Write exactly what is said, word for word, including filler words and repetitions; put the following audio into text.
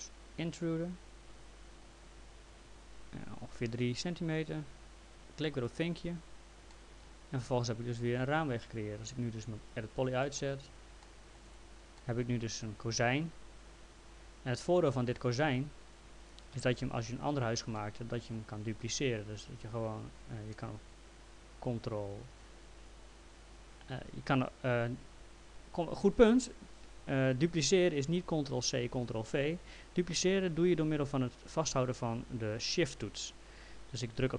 Intruder. Ja, ongeveer drie centimeter. Klik weer op vinkje. En vervolgens heb ik dus weer een raamweg gecreëerd. Als ik nu dus mijn edit poly uitzet, heb ik nu dus een kozijn. En het voordeel van dit kozijn is dat je hem, als je een ander huis gemaakt hebt, dat je hem kan dupliceren. Dus dat je gewoon, uh, je kan control, uh, je kan, uh, goed punt, uh, dupliceren is niet control C, control V. Dupliceren doe je door middel van het vasthouden van de shift toets. Dus ik druk op